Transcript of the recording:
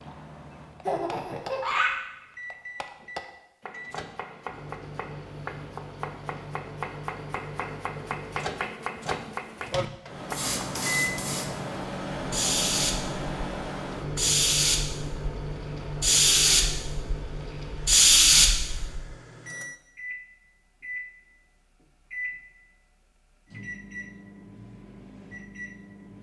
(no speech)